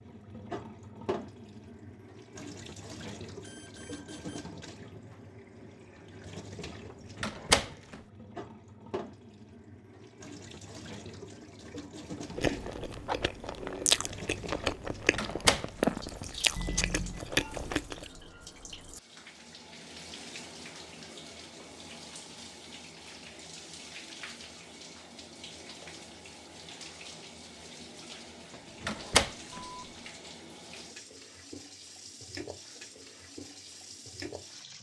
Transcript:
(no speech)